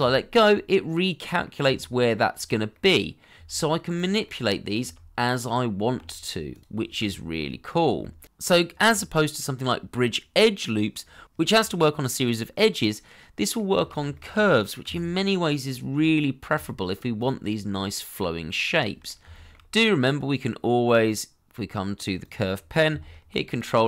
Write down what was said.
I let go, it recalculates where that's going to be. So I can manipulate these as I want to, which is really cool. So as opposed to something like bridge edge loops, which has to work on a series of edges, this will work on curves, which in many ways is really preferable if we want these nice flowing shapes. Do remember we can always, if we come to the curve pen, hit Control